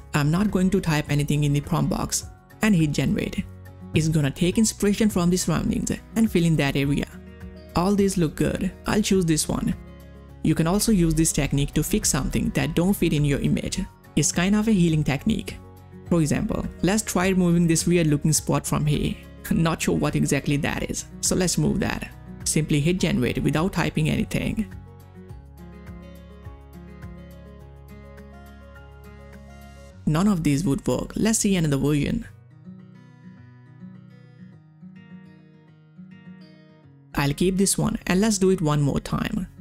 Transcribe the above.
I'm not going to type anything in the prompt box and hit generate. It's gonna take inspiration from the surroundings and fill in that area. All these look good. I'll choose this one. You can also use this technique to fix something that don't fit in your image. It's kind of a healing technique. For example, let's try removing this weird looking spot from here. Not sure what exactly that is, so let's move that. Simply hit generate without typing anything. None of these would work. Let's see another version. I'll keep this one and let's do it one more time.